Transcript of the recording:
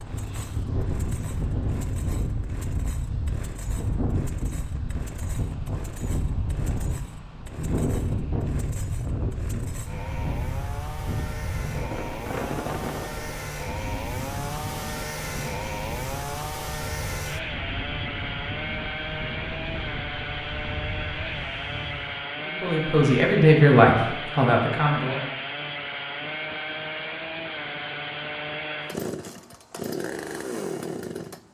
Really cozy every day of your life. Called out the Commodore.